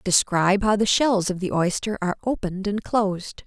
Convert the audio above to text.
Describe how the shells of the oyster are opened and closed.